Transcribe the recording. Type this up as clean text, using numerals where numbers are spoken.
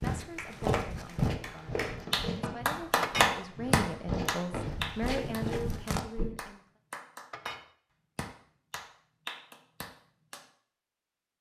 Vesper's appointment on the front. In spite of the fact that it was raining at intervals, Mary Andrew, Cantaloupe, and